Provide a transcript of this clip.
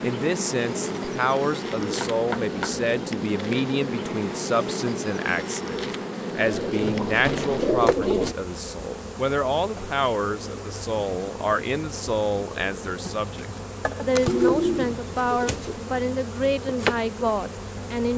In this sense, the powers of the soul may be said to be a medium between substance and accident, as being natural properties of the soul. Whether all the powers of the soul are in the soul as their subject. There is no strength of power but in the great and high God, and in